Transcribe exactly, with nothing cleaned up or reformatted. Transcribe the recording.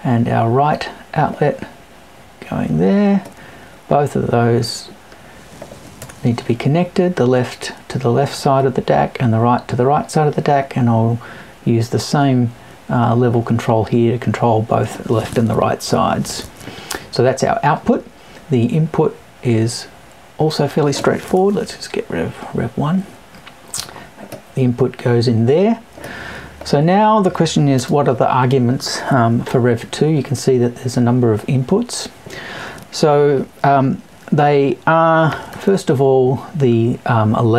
and our right outlet going there. Both of those need to be connected, the left to the left side of the D A C and the right to the right side of the D A C, and I'll use the same uh, level control here to control both the left and the right sides. So that's our output. The input is also fairly straightforward. Let's just get rid of rev one. The input goes in there. So now the question is, what are the arguments um, for rev two? You can see that there's a number of inputs. So um, they are, first of all, the um,